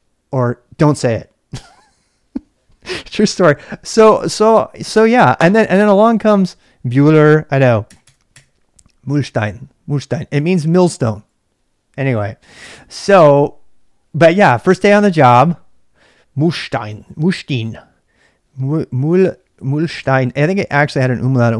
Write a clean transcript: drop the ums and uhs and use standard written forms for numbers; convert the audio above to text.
or don't say it. True story. So yeah. And then along comes Bueller. I know. Mühlstein. It means millstone. Anyway. So, but yeah, first day on the job. Mühlstein. I think it actually had an umlaut